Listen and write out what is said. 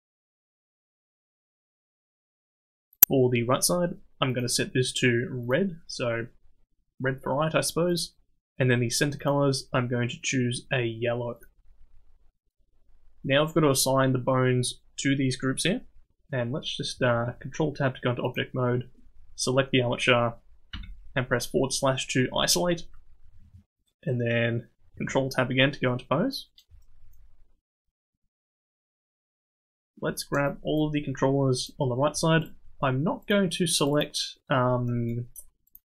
For the right side, I'm going to set this to red, so red for right, I suppose. And then the center colors, I'm going to choose a yellow. Now I've got to assign the bones to these groups here. And let's just Control Tab to go into object mode, select the armature, and press / to isolate. And then Control Tab again to go into pose. Let's grab all of the controllers on the right side. I'm not going to select